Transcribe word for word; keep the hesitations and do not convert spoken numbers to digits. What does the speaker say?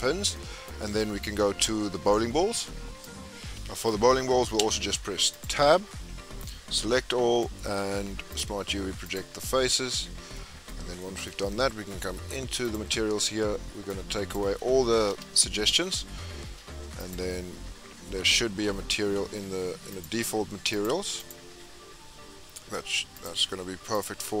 pins, and then we can go to the bowling balls. Now for the bowling balls, we'll also just press tab, select all, and Smart U V project the faces. And then once we've done that, we can come into the materials here. We're going to take away all the suggestions, and then there should be a material in the in the default materials. That's that's going to be perfect for